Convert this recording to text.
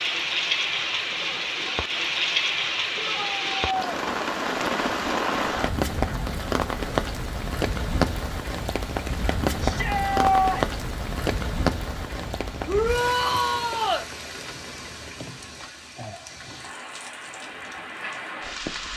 (no speech)